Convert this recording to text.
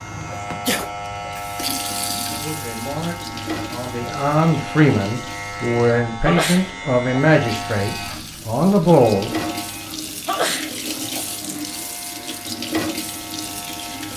Of the armed freemen when patient of a magistrate on the ball